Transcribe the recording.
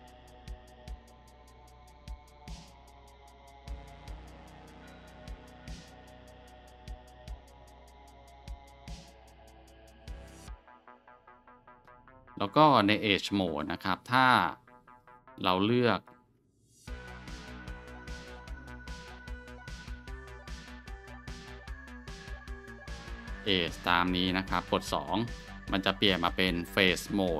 แล้วก็ใน Edge Mode นะครับถ้าเราเลือกEdge ตามนี้นะครับกด2มันจะเปลี่ยนมาเป็น Face Mode